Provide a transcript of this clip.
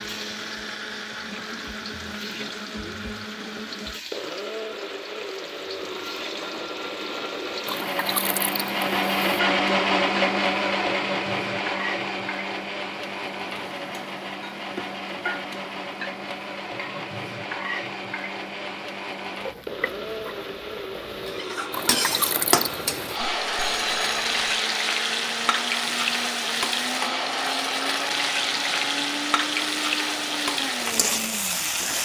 (no speech)